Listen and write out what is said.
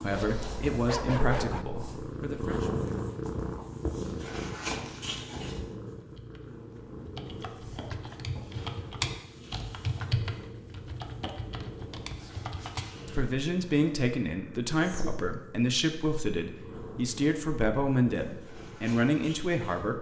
However, it was impracticable for the French. Provisions being taken in, the time proper, and the ship well fitted, he steered for Bab el-Mandeb, and running into a harbor,